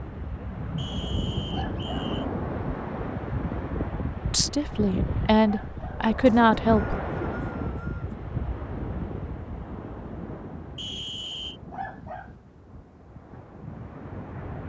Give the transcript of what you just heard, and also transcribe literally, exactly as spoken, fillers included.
stiffly, and I could not help.